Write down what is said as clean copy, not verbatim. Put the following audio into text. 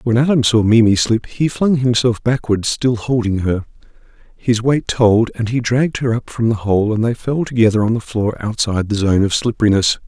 When Adam saw Mimi slip, he flung himself backwards, still holding her. His weight told, and he dragged her up from the hole, and they fell together on the floor outside the zone of slipperiness.